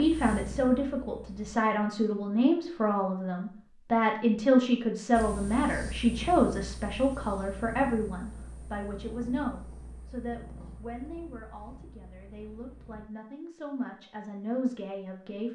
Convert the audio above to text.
She found it so difficult to decide on suitable names for all of them that, until she could settle the matter, she chose a special color for everyone, by which it was known, so that when they were all together they looked like nothing so much as a nosegay of gay